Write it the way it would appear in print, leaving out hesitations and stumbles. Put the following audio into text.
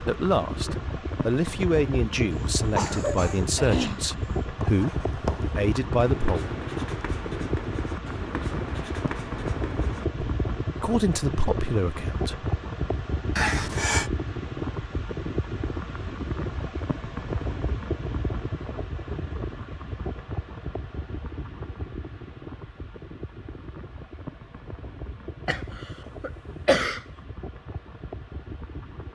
At last, a Lithuanian Jew was selected by the insurgents, who, aided by the Poles. According to the popular account,